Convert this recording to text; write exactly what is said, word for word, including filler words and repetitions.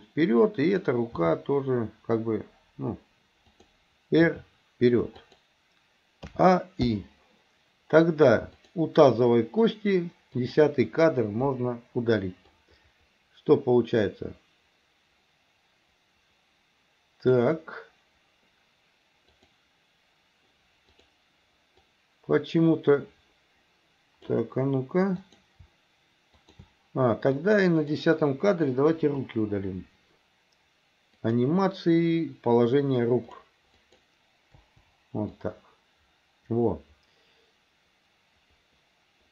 вперед, и эта рука тоже как бы, ну, R вперед. А, И. Тогда у тазовой кости десятый кадр можно удалить. Что получается? Так. Почему-то... Так, а ну-ка. А, тогда и на десятом кадре давайте руки удалим. Анимации, положение рук. Вот так. Вот.